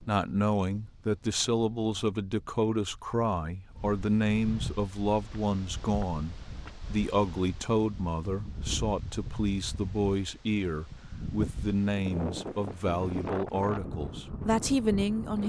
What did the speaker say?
not knowing that the syllables of a Dakota's cry are the names of loved ones gone. The ugly toad mother sought to please the boy's ear with the names of valuable articles. That evening, on